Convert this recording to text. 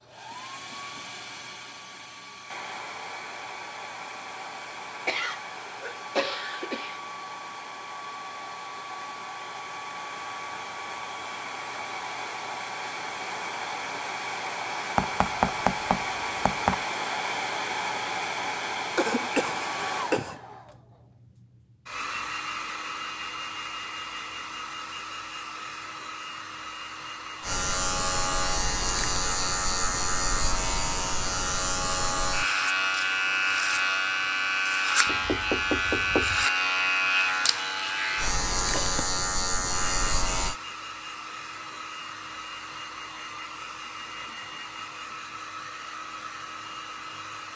(no speech)